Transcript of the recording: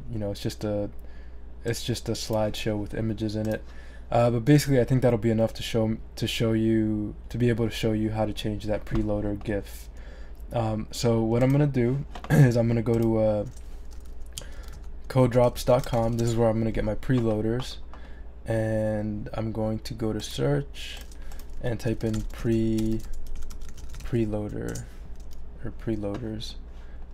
you know, it's just a slideshow with images in it. But basically, I think that'll be enough to be able to show you how to change that preloader GIF. So what I'm gonna do is I'm gonna go to codedrops.com. This is where I'm gonna get my preloaders, and I'm going to go to search and type in preloader or preloaders.